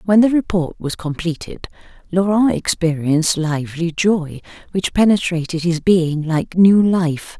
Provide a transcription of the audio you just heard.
When the report was completed, Laurent experienced lively joy, which penetrated his being like new life.